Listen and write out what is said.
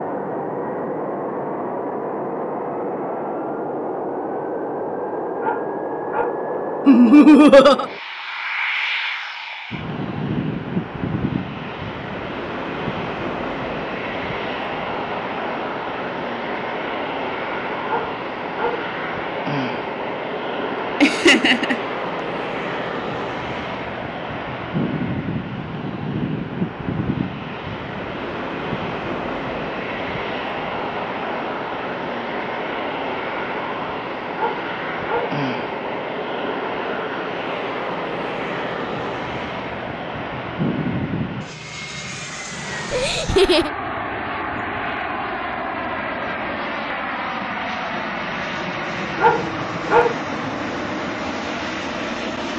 (no speech)